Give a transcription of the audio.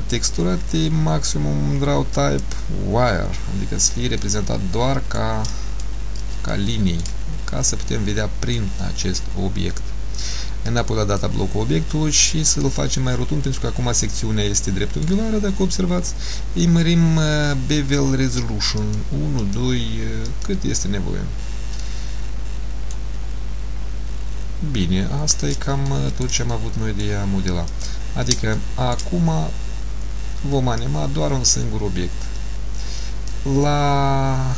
textură tip maximum draw type wire, adică să fie reprezentat doar ca linii, ca să putem vedea prin acest obiect. Înapoi la data blocul obiectul și să-l facem mai rotund, pentru că acum secțiunea este dreptunghiulară, dacă observați. Îi mărim bevel resolution 1, 2, cât este nevoie. Bine, asta e cam tot ce am avut noi de a modela. Adică acum vom anima doar un singur obiect. La